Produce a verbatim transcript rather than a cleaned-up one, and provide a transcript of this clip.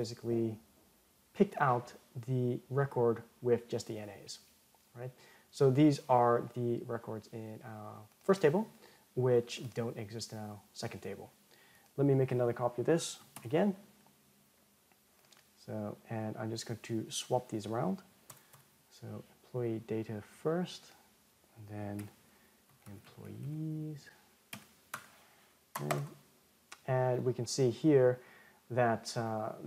basically picked out the record with just the N As, right? So these are the records in our first table, which don't exist in our second table. Let me make another copy of this again. So, and I'm just going to swap these around. So employee data first, and then employees. Okay. And we can see here that uh,